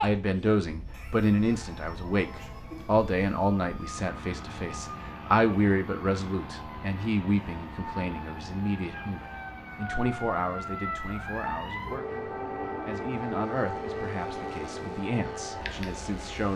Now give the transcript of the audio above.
I had been dozing, but in an instant I was awake. All day and all night we sat face to face, I weary but resolute, and he weeping and complaining of his immediate hunger. In 24 hours they did 24 hours of work, as even on Earth is perhaps the case with the ants. She has since shown